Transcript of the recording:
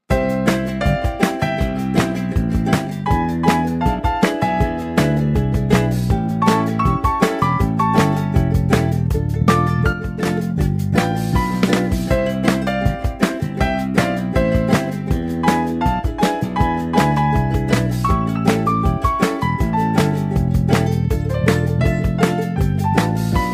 (no speech)